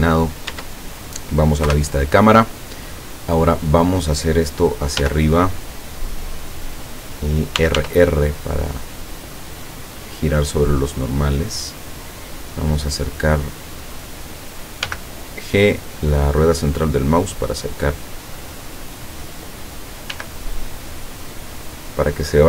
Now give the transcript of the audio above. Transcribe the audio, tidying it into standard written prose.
Vamos a la vista de cámara. Ahora vamos a hacer esto hacia arriba y RR para girar sobre los normales. Vamos a acercar G, la rueda central del mouse, para acercar, para que se